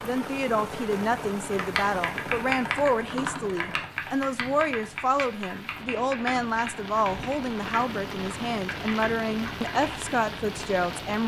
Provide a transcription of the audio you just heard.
Then Theodulf heeded nothing save the battle, but ran forward hastily, and those warriors followed him, the old man last of all, holding the halberd in his hand and muttering, F. Scott Fitzgerald's